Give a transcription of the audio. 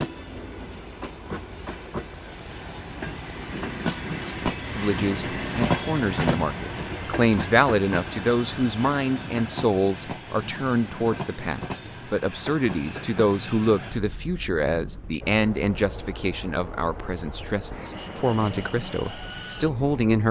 Privileges and corners in the market. Claims valid enough to those whose minds and souls are turned towards the past, but absurdities to those who look to the future as the end and justification of our present stresses. For Monte Cristo, still holding in her